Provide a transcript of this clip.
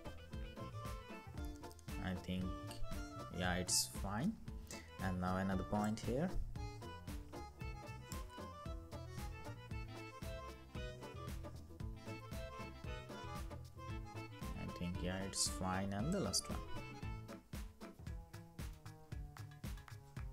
I think, yeah, it's fine. And now another point here. I think, yeah, it's fine. And the last one.